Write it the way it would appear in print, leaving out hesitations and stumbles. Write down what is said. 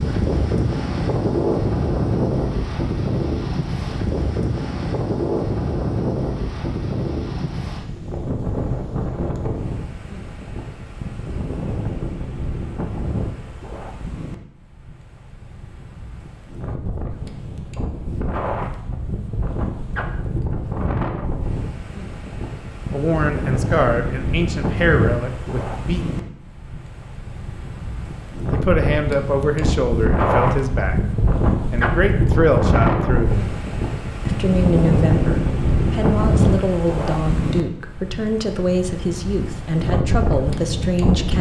Worn and scarred, an ancient hair relic with beaten. He put a hand up over his shoulder and felt his back, and a great thrill shot through him. Afternoon in November, Penwall's little old dog, Duke, returned to the ways of his youth and had trouble with a strange cat.